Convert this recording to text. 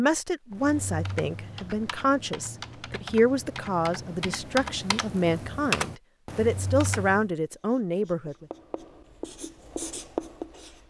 must at once, I think, have been conscious that here was the cause of the destruction of mankind, that it still surrounded its own neighborhood with.